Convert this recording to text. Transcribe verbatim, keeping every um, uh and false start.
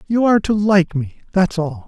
You are to like me, that's all.